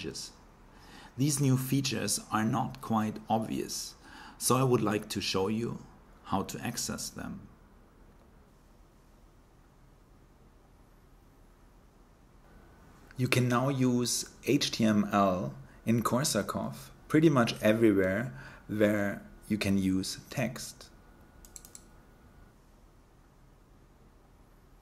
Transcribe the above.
These new features are not quite obvious, so I would like to show you how to access them. You can now use HTML in Korsakov pretty much everywhere where you can use text.